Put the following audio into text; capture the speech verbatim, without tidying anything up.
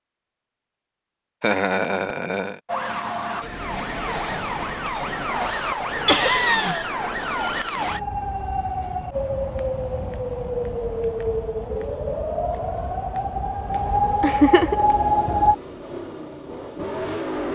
(no speech)